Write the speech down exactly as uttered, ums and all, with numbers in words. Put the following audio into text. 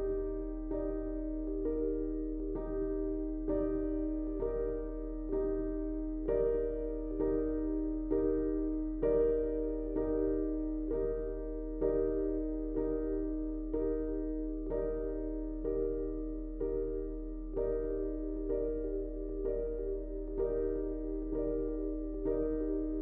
(no speech)